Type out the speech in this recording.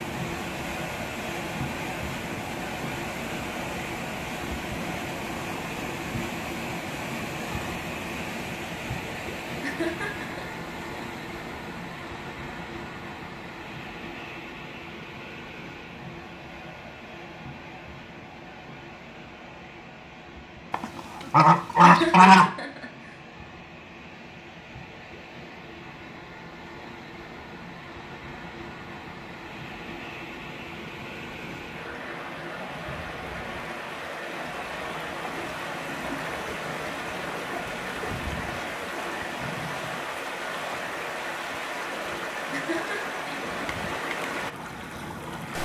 (no speech)